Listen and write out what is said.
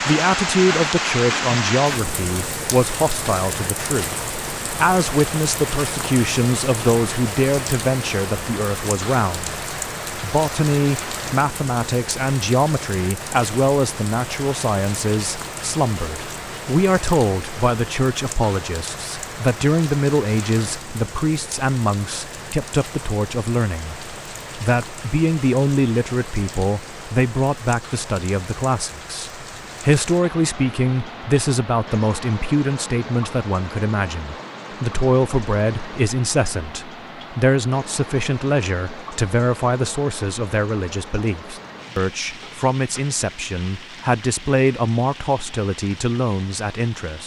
The attitude of the Church on geography was hostile to the truth, as witnessed the persecutions of those who dared to venture that the earth was round. Botany, mathematics, and geometry, as well as the natural sciences, slumbered. We are told by the Church apologists that during the Middle Ages the priests and monks kept up the torch of learning, that, being the only literate people, they brought back the study of the classics. Historically speaking, this is about the most impudent statement that one could imagine. The toil for bread is incessant. There is not sufficient leisure to verify the sources of their religious beliefs. The Church, from its inception, had displayed a marked hostility to loans at interest.